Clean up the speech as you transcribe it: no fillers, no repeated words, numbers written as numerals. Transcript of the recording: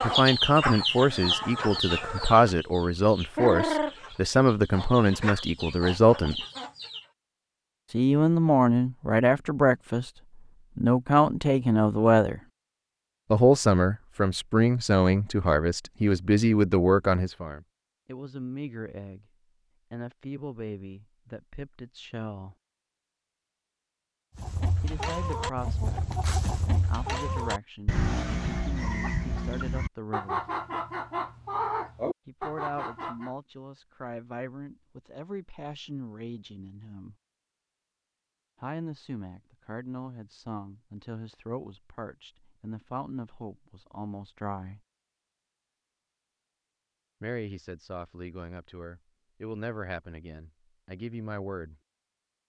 To find component forces equal to the composite or resultant force, the sum of the components must equal the resultant. See you in the morning, right after breakfast. No count taken of the weather. The whole summer, from spring sowing to harvest, he was busy with the work on his farm. It was a meager egg, and a feeble baby that pipped its shell. He decided to prospect in the opposite direction. He started up the river. He poured out a tumultuous cry, vibrant with every passion raging in him. High in the sumac, the cardinal had sung until his throat was parched, and the fountain of hope was almost dry. "Mary," he said softly, going up to her, "it will never happen again. I give you my word."